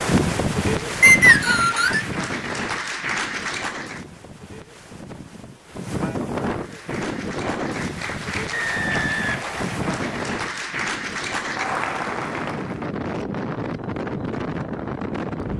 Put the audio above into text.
(no speech)